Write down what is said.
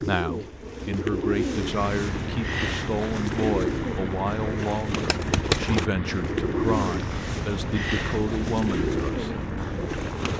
Now, in her great desire to keep the stolen boy a while longer, she ventured to cry as the Dakota woman does.